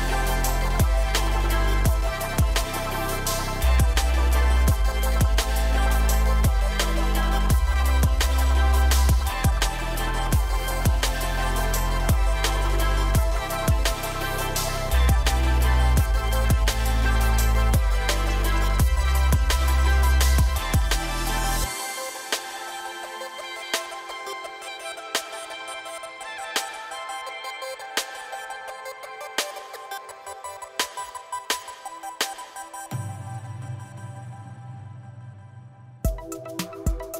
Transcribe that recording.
(no speech)